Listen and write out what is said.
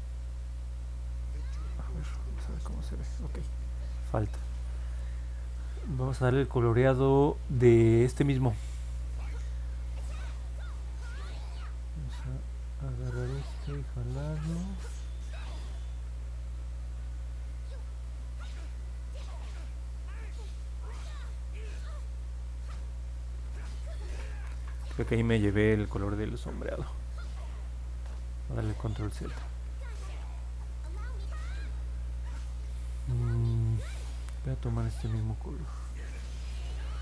Vamos a ver cómo se ve. Ok, falta. Vamos a darle el coloreado de este mismo. Vamos a agarrar este y jalarlo. Creo que ahí me llevé el color del sombreado. Voy a darle control Z. Voy a tomar este mismo color.